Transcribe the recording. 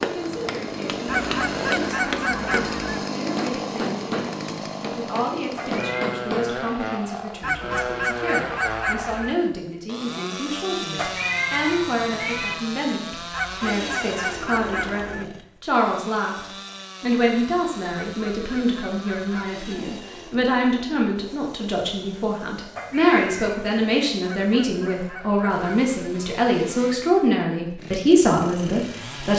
Consider taking first-class integrated transport with all the expeditions the most comprehensive retrenchments could procure. I saw no dignity in anything short of it, and inquired after Captain Benwick. Mary's face was clouded directly. Charles laughed. "And when he does marry, you may depend upon hearing my opinion. But I am determined not to judge him beforehand." Mary spoke with animation of their meeting with, or rather missing, Mr Elliot so extraordinarily, that he saw Elizabeth, that